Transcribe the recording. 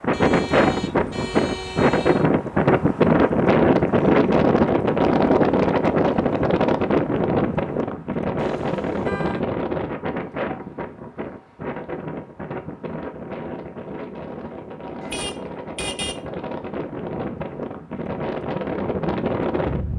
(no speech)